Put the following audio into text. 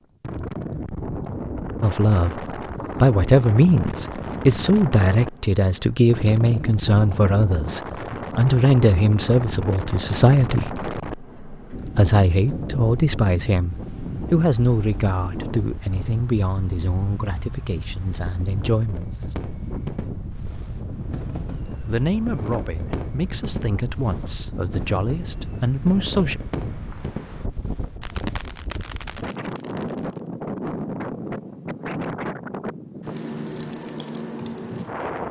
of love, by whatever means, is so directed as to give him a concern for others and to render him serviceable to society. As I hate or despise him who has no regard to anything beyond his own gratifications and enjoyments. The name of Robin makes us think at once of the jolliest and most social.